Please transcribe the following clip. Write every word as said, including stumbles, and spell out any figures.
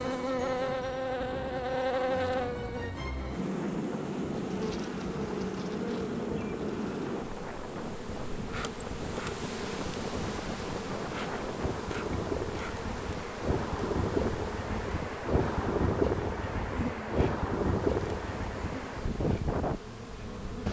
(no speech)